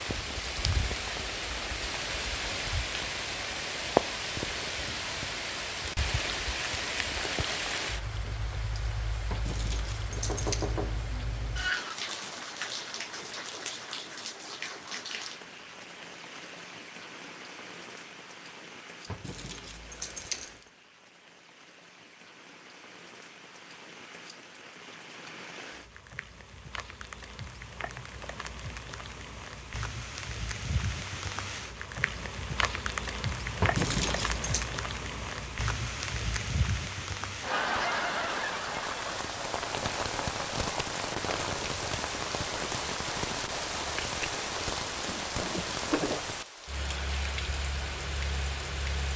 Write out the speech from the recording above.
(no speech)